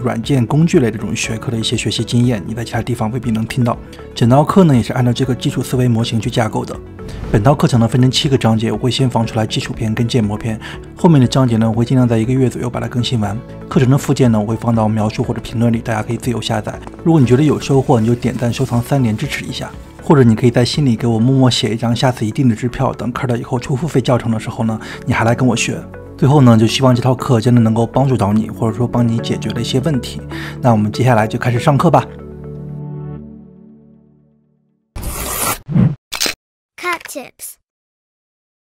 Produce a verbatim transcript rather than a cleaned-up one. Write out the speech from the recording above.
软件工具类的这种学科的一些学习经验，你在其他地方未必能听到。整套课呢也是按照这个基础思维模型去架构的。本套课程呢分成七个章节，我会先放出来基础篇跟建模篇，后面的章节呢我会尽量在一个月左右把它更新完。课程的附件呢我会放到描述或者评论里，大家可以自由下载。如果你觉得有收获，你就点赞、收藏、三连支持一下。或者你可以在心里给我默默写一张下次一定的支票，等课了以后出付费教程的时候呢，你还来跟我学。最后呢，就希望这套课真的能够帮助到你，或者说帮你解决了一些问题。那我们接下来就开始上课吧。Cat tips.